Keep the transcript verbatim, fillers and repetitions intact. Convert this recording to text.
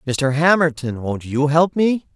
Mister Hammerton, won't you help me?